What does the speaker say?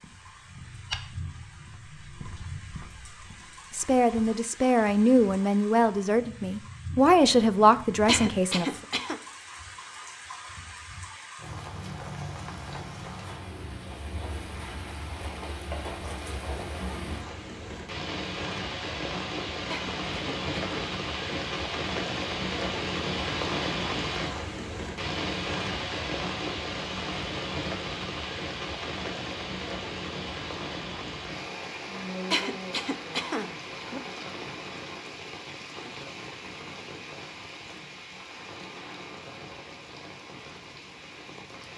Despair than the despair I knew when Manuel deserted me. Why I should have locked the dressing case in a...